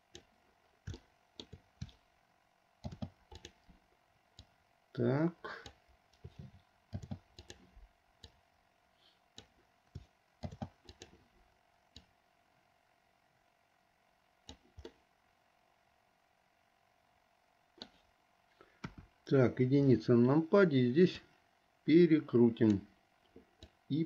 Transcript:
Так. Так, единица на лампаде. Здесь перекрутим.